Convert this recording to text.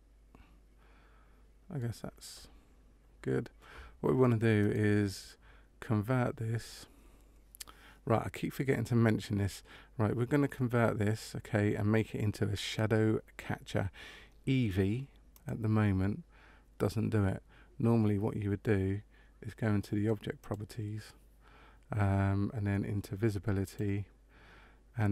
I guess that's good. What we want to do is convert this. Right, I keep forgetting to mention this. Right, we're going to convert this, okay, and make it into a shadow catcher. Eevee at the moment doesn't do it. Normally what you would do is go into the object properties and then into visibility,